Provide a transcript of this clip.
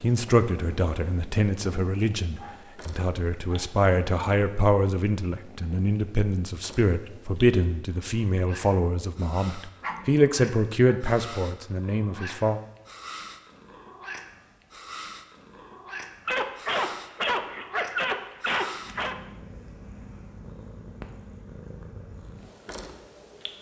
He instructed her daughter in the tenets of her religion, and taught her to aspire to higher powers of intellect and an independence of spirit forbidden to the female followers of Muhammad. Felix had procured passports in the name of his father.